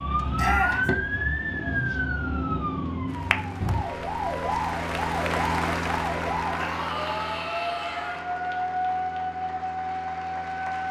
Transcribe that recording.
(no speech)